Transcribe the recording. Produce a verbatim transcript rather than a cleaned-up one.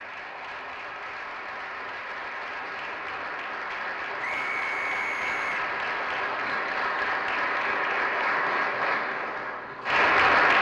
(no speech)